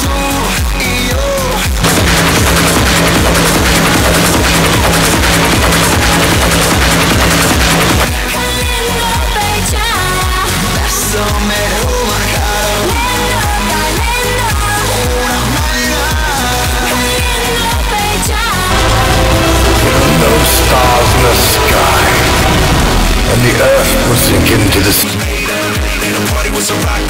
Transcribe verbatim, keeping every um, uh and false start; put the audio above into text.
Stars in the sky, and the earth was sinking to the sea. The party was a rock.